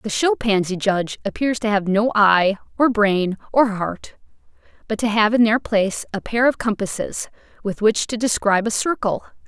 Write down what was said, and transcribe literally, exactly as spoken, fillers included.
The chimpanzee judge appears to have no eye or brain or heart, but to have in their place a pair of compasses with which to describe a circle